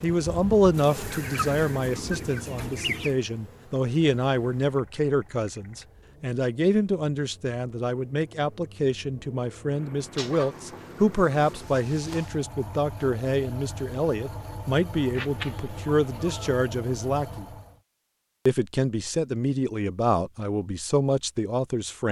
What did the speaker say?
He was humble enough to desire my assistance on this occasion, though he and I were never cater cousins, and I gave him to understand that I would make application to my friend Mr. Wilkes, who perhaps by his interest with Dr. Hay and Mr. Elliot might be able to procure the discharge of his lackey. If it can be set immediately about, I will be so much the author's friend